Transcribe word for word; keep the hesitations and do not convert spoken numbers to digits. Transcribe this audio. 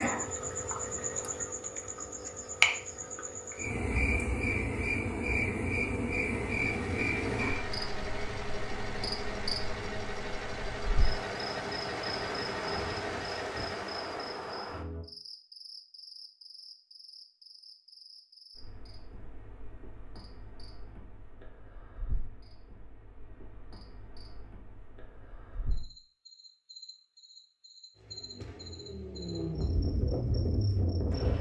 (no speech)